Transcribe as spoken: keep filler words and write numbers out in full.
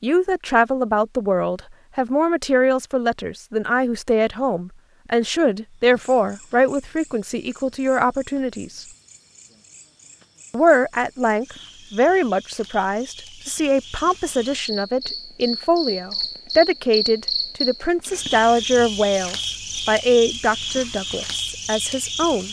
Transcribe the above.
You that travel about the world have more materials for letters than I who stay at home, and should, therefore, write with frequency equal to your opportunities. Were, at length, very much surprised to see a pompous edition of it in folio, dedicated to the Princess Dowager of Wales, by a Doctor Douglas, as his own.